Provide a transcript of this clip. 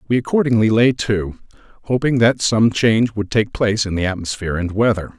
We accordingly lay to, hoping that some change would take place in the atmosphere and weather.